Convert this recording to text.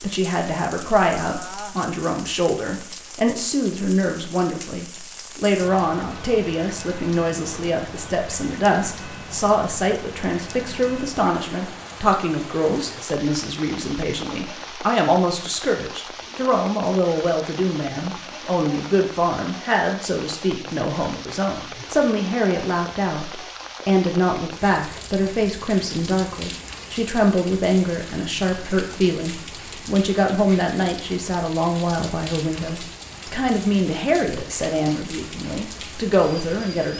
but she had to have her cry out on Jerome's shoulder, and it soothed her nerves wonderfully. Later on, Octavia, slipping noiselessly up the steps in the dusk, saw a sight that transfixed her with astonishment. "Talking of girls," said Mrs. Reeves impatiently, "I am almost discouraged. Jerome, although a well-to-do man, owning a good farm, had, so to speak, no home of his own." Suddenly Harriet laughed out. Anne did not look back, but her face crimsoned darkly. She trembled with anger and a sharp, hurt feeling. When she got home that night, she sat a long while by her window. "Kind of mean to Harriet," said Anne rebukingly, "to go with her and get her